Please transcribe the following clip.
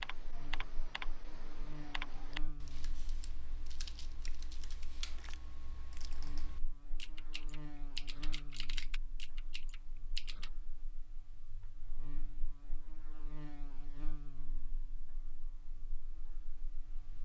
(no speech)